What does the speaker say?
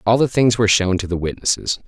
All the things were shown to the witnesses.